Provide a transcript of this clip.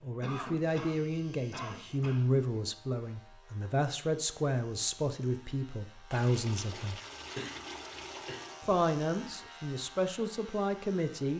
Already through the Iberian Gate a human river was flowing, and the vast red square was spotted with people, thousands of them. Finance from the Special Supply Committee